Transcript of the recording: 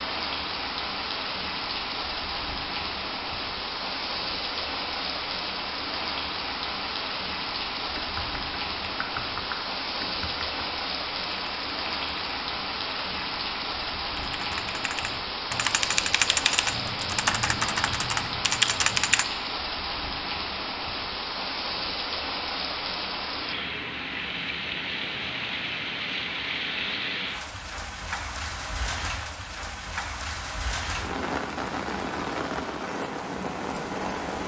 (no speech)